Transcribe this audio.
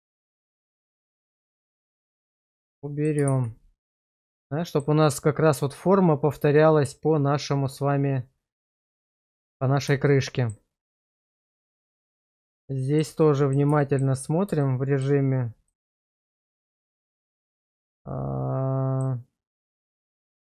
Уберем. Да, чтобы у нас как раз вот форма повторялась по нашему с вами, по нашей крышке. Здесь тоже внимательно смотрим в режиме